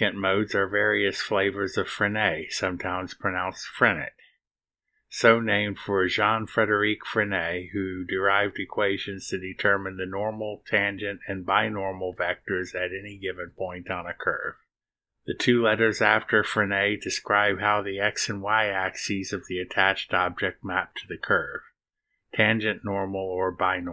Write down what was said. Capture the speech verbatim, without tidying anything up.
modes are various flavors of Frenet, sometimes pronounced Frenet, so named for Jean-Frédéric Frenet, who derived equations to determine the normal, tangent, and binormal vectors at any given point on a curve. The two letters after Frenet describe how the x and y axes of the attached object map to the curve, tangent, normal, or binormal.